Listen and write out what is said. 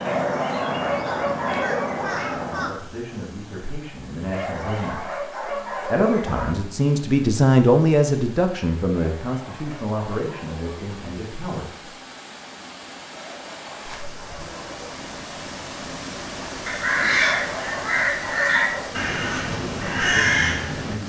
Position of usurpation in the national government. At other times, it seems to be designed only as a deduction from the constitutional operation of its intended power.